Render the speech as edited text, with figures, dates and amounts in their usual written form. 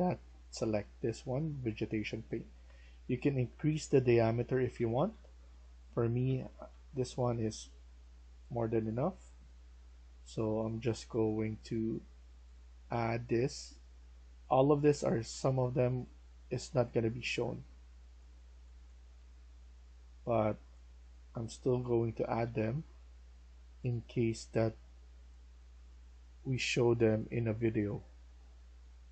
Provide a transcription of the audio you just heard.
that, select this one, vegetation paint. You can increase the diameter if you want. For me, this one is more than enough, so I'm just going to add this. All of this, are some of them is not going to be shown, but I'm still going to add them in case that we show them in a video.